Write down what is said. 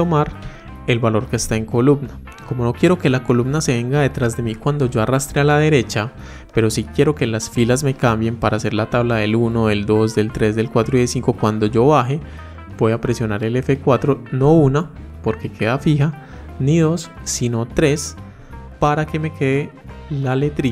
tomar el valor que está en columna. Como no quiero que la columna se venga detrás de mí cuando yo arrastre a la derecha, pero sí quiero que las filas me cambien para hacer la tabla del 1, del 2, del 3, del 4 y del 5 cuando yo baje, voy a presionar el F4, no una porque queda fija, ni 2, sino 3 para que me quede la letrita